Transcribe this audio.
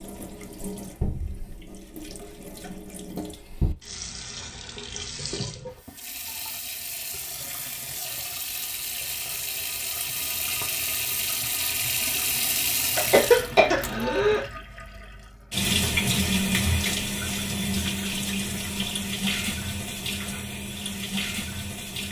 (no speech)